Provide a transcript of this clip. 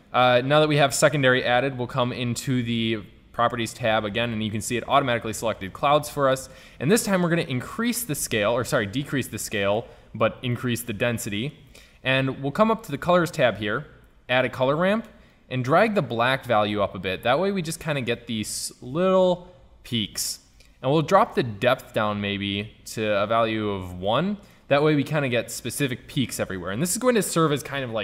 Now that we have secondary added, we'll come into the Properties tab again, and you can see it automatically selected clouds for us. And this time we're going to increase the scale, or sorry, decrease the scale, but increase the density. And we'll come up to the Colors tab here, add a color ramp, and drag the black value up a bit. That way we just kind of get these little peaks. And we'll drop the depth down maybe to a value of 1. That way we kind of get specific peaks everywhere. And this is going to serve as kind of